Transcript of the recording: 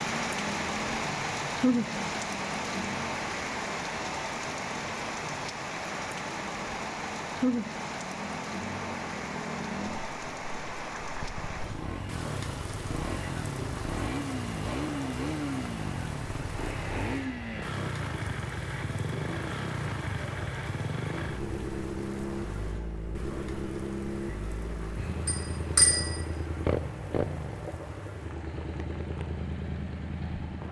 (no speech)